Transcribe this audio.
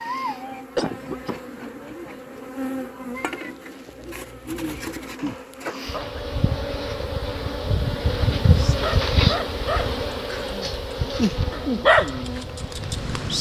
(no speech)